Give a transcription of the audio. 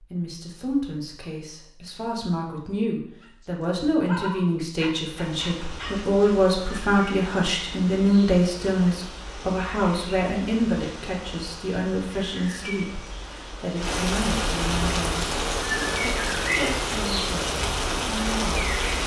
In Mr. Thornton's case, as far as Margaret knew, there was no intervening stage of friendship, but all was profoundly hushed in the noonday stillness of a house where an invalid catches the unrefreshing sleep that is denied to